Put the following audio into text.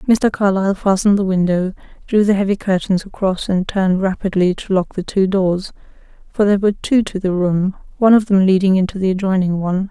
Mr. Carlyle fastened the window, drew the heavy curtains across, and turned rapidly to lock the 2 doors, for there were 2 to the room, one of them leading into the adjoining one.